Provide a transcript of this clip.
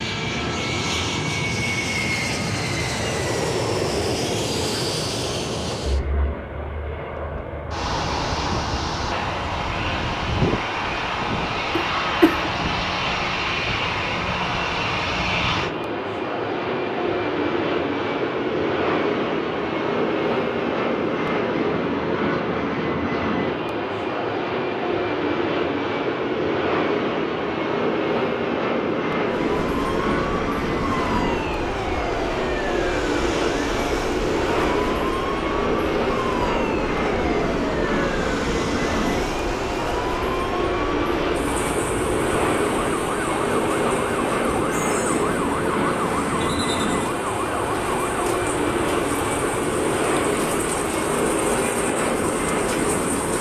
(no speech)